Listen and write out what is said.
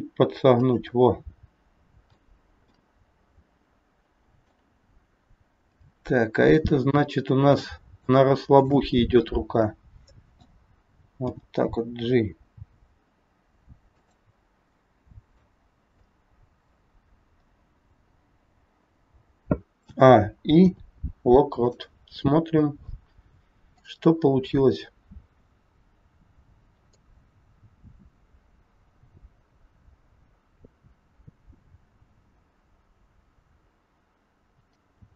подсогнуть. Во. Так, а это значит у нас на расслабухе идет рука. Вот так вот, G. И локрот. Смотрим, что получилось.